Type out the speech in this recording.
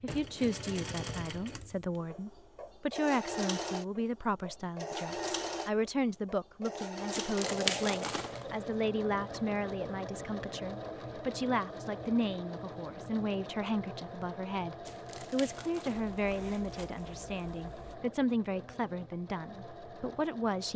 If you choose to use that title, said the warden, but your excellency will be the proper style of dress. I returned the book, looking, I suppose, a little blank, as the lady laughed merrily at my discomfiture. But she laughed like the neighing of a horse and waved her handkerchief above her head. It was clear to her very limited understanding that something very clever had been done, but what it was she